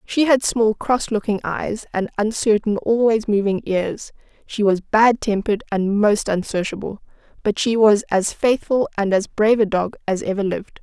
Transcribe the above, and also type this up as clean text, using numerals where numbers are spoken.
She had small cross-looking eyes and uncertain, always moving ears. She was bad-tempered and most unsociable, but she was as faithful and as brave a dog as ever lived.